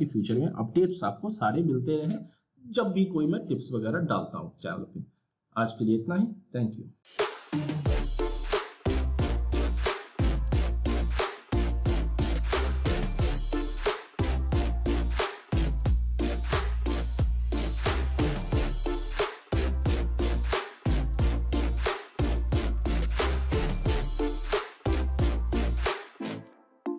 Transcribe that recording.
कि फ्यूचर में अपडेट्स आपको सारे मिलते रहे जब भी कोई मैं टिप्स वगैरह डालता हूँ चैनल पे। आज के लिए इतना ही, थैंक यू।